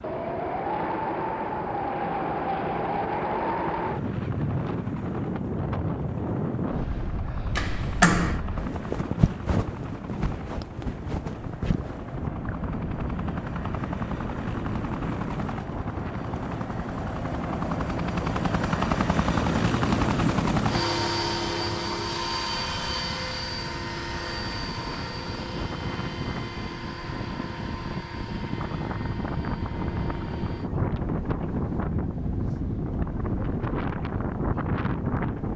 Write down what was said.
(no speech)